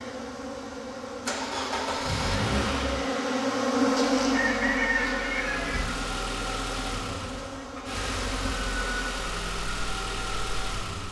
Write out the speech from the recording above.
(no speech)